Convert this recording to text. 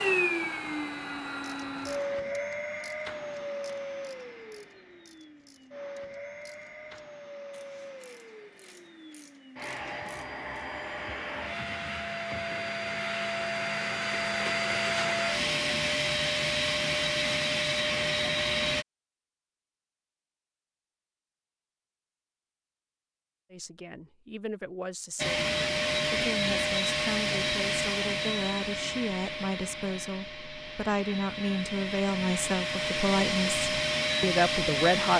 Again, even if it was to say. The king has most kindly placed a little villa at Ischia at my disposal, but I do not mean to avail myself of the politeness. It up with a red-hot